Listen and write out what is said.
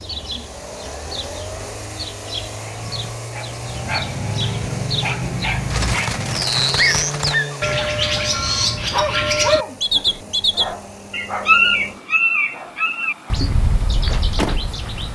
(no speech)